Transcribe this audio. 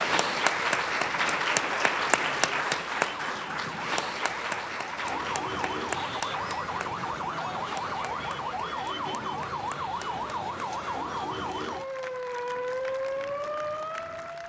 (no speech)